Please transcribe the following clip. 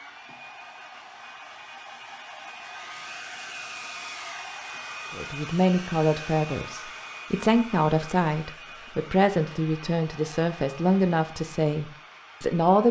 With many-colored feathers, it sank out of sight, but presently returned to the surface long enough to say, "Is it not the